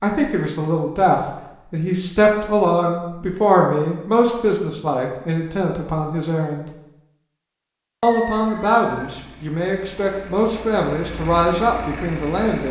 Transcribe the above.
I think he was a little deaf, and he stepped along before me most businesslike and intent upon his errand. All upon the Bowdens, you may expect most families to rise up between the landing